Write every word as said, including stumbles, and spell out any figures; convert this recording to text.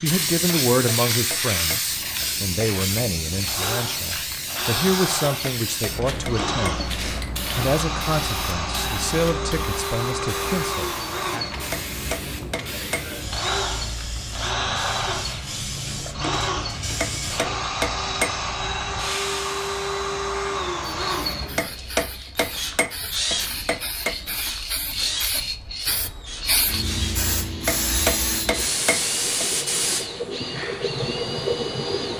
He had given the word among his friends, and they were many and influential, that here was something which they ought to attend, and as a consequence, the sale of tickets by Mister Kinsley